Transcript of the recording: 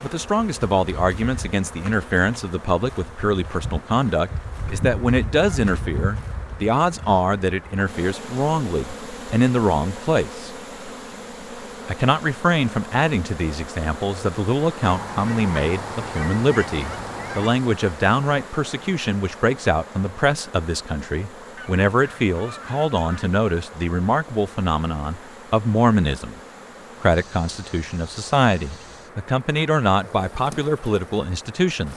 But the strongest of all the arguments against the interference of the public with purely personal conduct is that when it does interfere, the odds are that it interferes wrongly and in the wrong place. I cannot refrain from adding to these examples of the little account commonly made of human liberty, the language of downright persecution which breaks out from the press of this country whenever it feels called on to notice the remarkable phenomenon of Mormonism, democratic constitution of society, accompanied or not by popular political institutions,